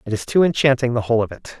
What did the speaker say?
It is too enchanting, the whole of it.